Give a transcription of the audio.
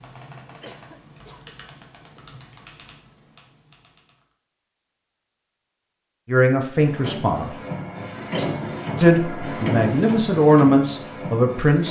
Hearing a faint response, the magnificent ornaments of a prince